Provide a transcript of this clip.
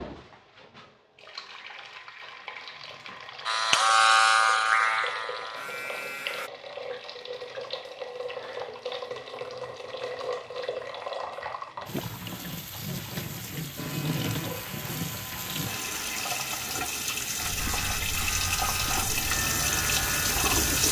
(no speech)